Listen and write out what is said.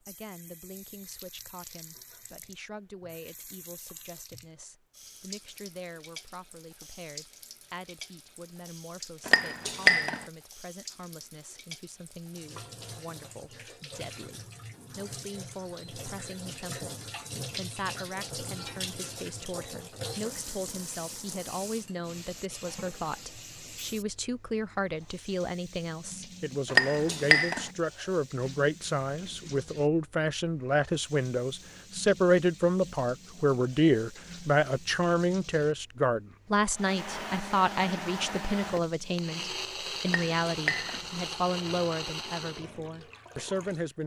Again, the blinking switch caught him, but he shrugged away its evil suggestiveness. The mixture there were properly prepared. Added heat would metamorphose it calmly from its present harmlessness into something new, wonderful, deadly. Note leaned forward, pressing his temple, then sat erect and turned his face toward her. Noakes told himself he had always known that this was her thought. She was too clear-hearted to feel anything else. It was a low, gabled structure of no great size, with old-fashioned lattice windows, separated from the park, where were deer, by a charming terraced garden. Last night, I thought I had reached the pinnacle of attainment. In reality, I had fallen lower than ever before. The servant has been